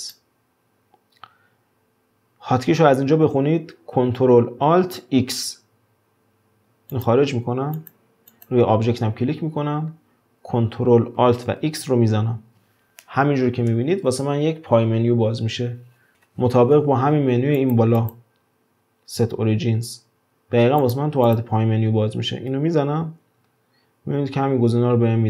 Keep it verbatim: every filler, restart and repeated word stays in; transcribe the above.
هاتکیش رو از اینجا بخونید کنترل آلت ایکس، اینو خارج میکنم، روی آبجکتم کلیک میکنم، کنترل آلت و ایکس رو میزنم. همینجوری که میبینید واسه من یک پای منیو باز میشه مطابق با همین منیو این بالا set origins. دقیقا واسه من تو حالت پای منیو باز میشه. اینو میزنم، میبینید که همین گزینه‌ها رو بهم